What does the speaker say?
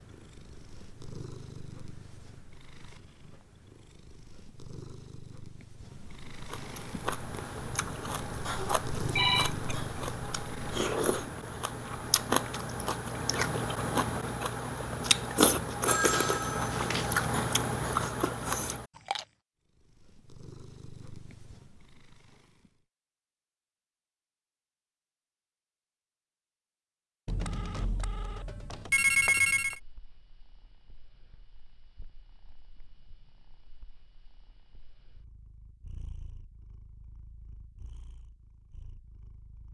(no speech)